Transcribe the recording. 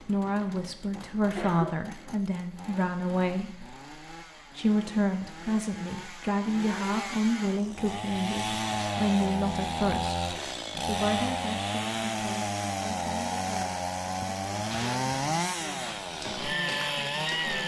Nora whispered to her father and then ran away. She returned presently, dragging the half-unwilling Cookie in. I knew not at first. The burden kept